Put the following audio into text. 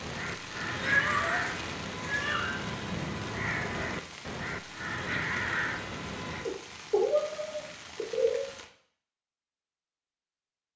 (no speech)